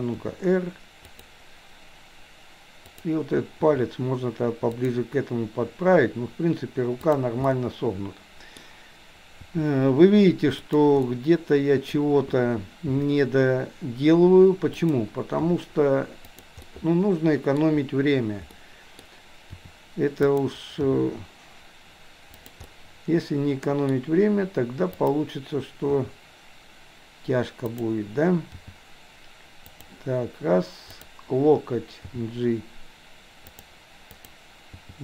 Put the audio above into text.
Ну-ка, R. И вот этот палец можно тогда поближе к этому подправить. Но в принципе рука нормально согнута. Вы видите, что где-то я чего-то не доделываю. Почему? Потому что нужно экономить время. Это уж... Если не экономить время, тогда получится, что тяжко будет, да? Так, раз, локоть G.